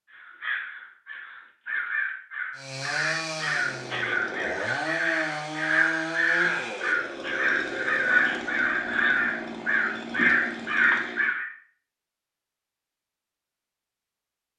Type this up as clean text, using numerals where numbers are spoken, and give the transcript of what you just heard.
(no speech)